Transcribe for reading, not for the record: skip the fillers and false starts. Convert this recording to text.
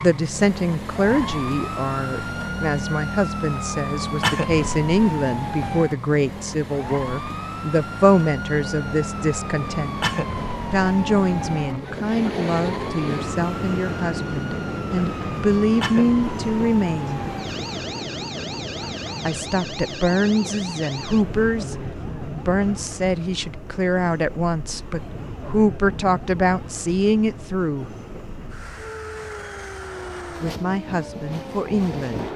The dissenting clergy are, as my husband says was the case in England before the Great Civil War, the fomenters of this discontent. Don joins me in kind love to yourself and your husband, and believe me to remain. I stopped at Burns's and Hooper's. Burns said he should clear out at once, but Hooper talked about seeing it through. With my husband for England.